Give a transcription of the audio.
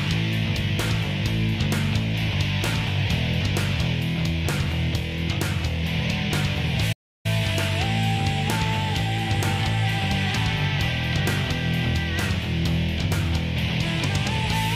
(no speech)